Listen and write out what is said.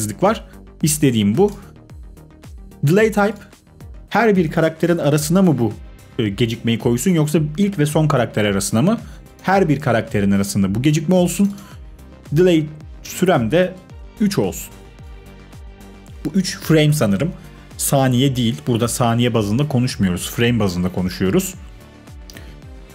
var. İstediğim bu. Delay type her bir karakterin arasına mı bu gecikmeyi koysun, yoksa ilk ve son karakter arasına mı? Her bir karakterin arasında bu gecikme olsun. Delay sürem de 3 olsun. Bu 3 frame sanırım. Saniye değil. Burada saniye bazında konuşmuyoruz. Frame bazında konuşuyoruz.